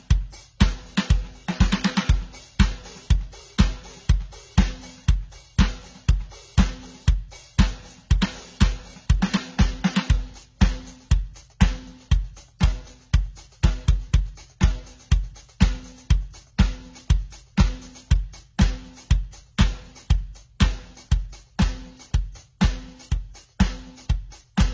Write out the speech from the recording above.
(no speech)